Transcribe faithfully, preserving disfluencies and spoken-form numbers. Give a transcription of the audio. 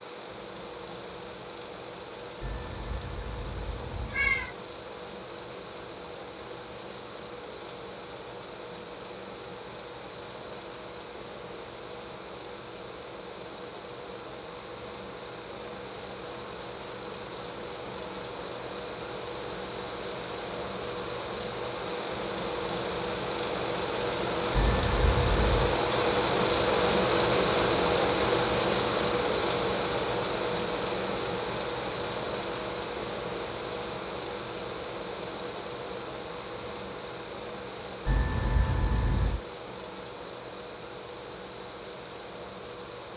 (no speech)